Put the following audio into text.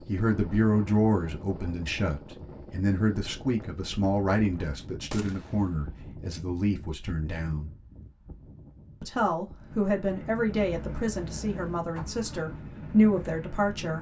He heard the bureau drawers opened and shut, and then heard the squeak of a small writing desk that stood in a corner as the leaf was turned down. Clotel, who had been every day at the prison to see her mother and sister, knew of their departure.